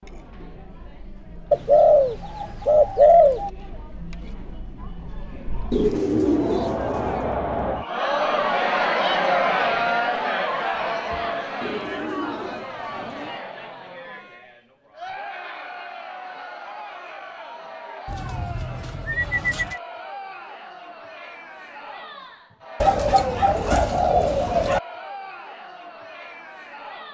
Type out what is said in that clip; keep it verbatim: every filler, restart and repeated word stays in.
(no speech)